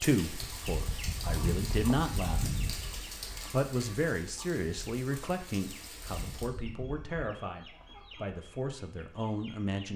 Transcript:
2 for I really did not laugh, but was very seriously reflecting how the poor people were terrified by the force of their own imagination.